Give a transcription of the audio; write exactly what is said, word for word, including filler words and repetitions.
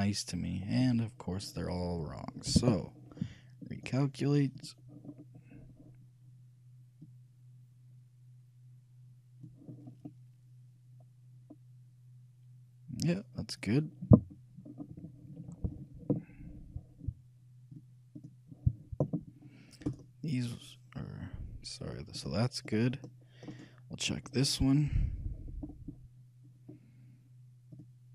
nice to me. And, of course, they're all wrong. So, recalculate. Yeah, that's good. These are, sorry, so that's good. We'll check this one.